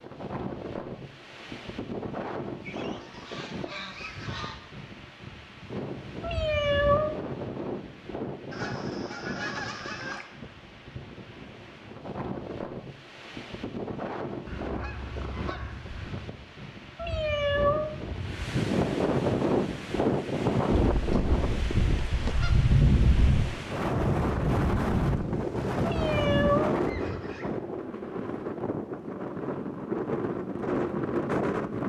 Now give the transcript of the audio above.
(no speech)